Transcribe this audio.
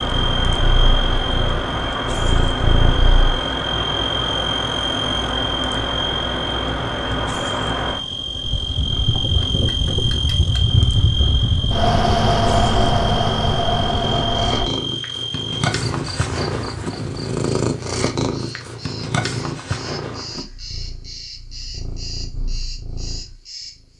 (no speech)